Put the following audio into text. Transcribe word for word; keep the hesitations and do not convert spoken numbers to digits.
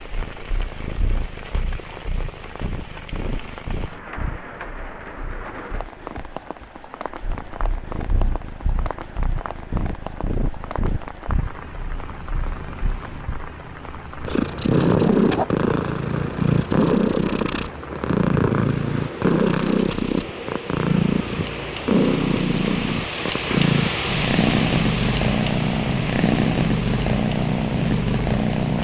(no speech)